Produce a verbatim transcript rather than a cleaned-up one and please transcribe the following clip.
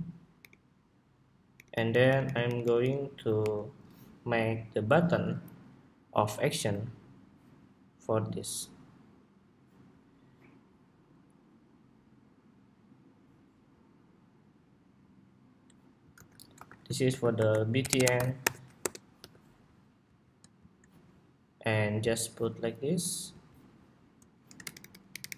and then I'm going to make the button of action for this. This is for the B T N, and just put like this,